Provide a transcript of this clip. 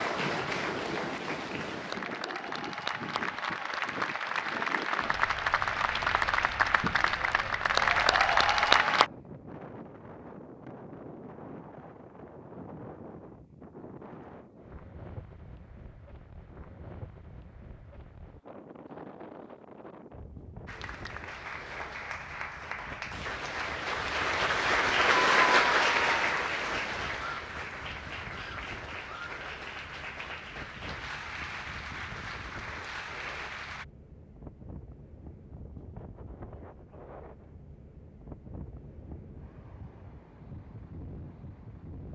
(no speech)